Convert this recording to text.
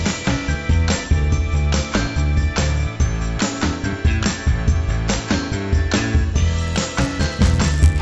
(no speech)